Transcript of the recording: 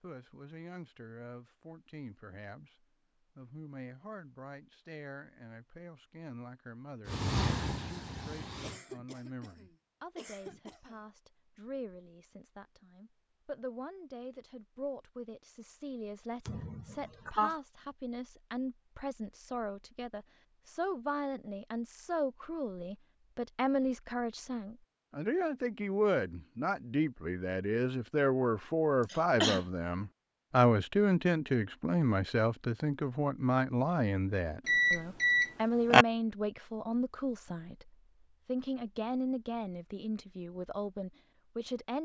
Puss was a youngster of 14 perhaps, of whom a hard bright stare and a pale skin like her mother chief traces on my memory. Other days had passed drearily since that time, but the one day that had brought with it Cecilia's letter set past happiness and present sorrow together so violently and so cruelly that Emily's courage sank. I do not think he would, not deeply, that is, if there were 4 or 5 of them. I was too intent to explain myself to think of what might lie in that. Emily remained wakeful on the cool side, thinking again and again of the interview with Alban, which had ended